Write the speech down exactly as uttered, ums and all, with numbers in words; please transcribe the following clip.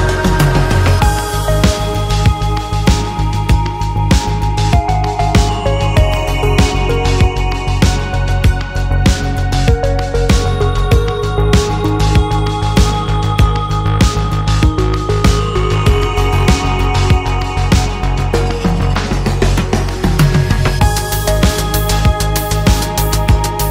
(no speech)